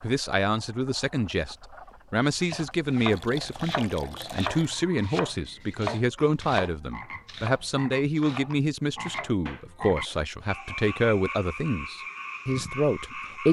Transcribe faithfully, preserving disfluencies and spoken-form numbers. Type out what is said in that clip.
To this I answered with a second jest. Ramesses has given me a brace of hunting dogs and two Syrian horses because he has grown tired of them. Perhaps someday he will give me his mistress too. Of course, I shall have to take her with other things. His throat